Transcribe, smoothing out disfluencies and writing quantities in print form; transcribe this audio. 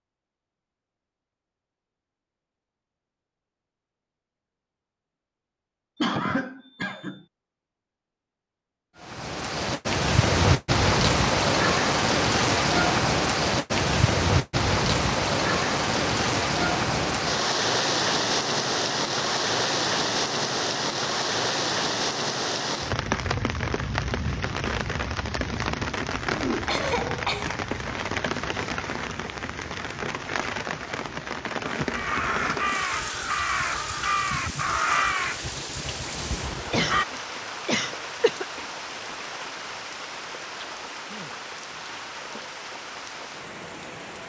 (no speech)